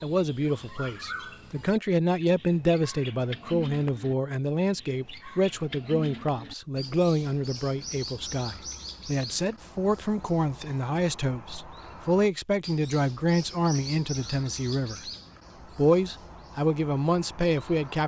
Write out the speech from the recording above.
It was a beautiful place. The country had not yet been devastated by the cruel hand of war, and the landscape, rich with the growing crops, lay glowing under the bright April sky. They had set forth from Corinth in the highest hopes, fully expecting to drive Grant's army into the Tennessee River. Boys, I would give a month's pay if we had captured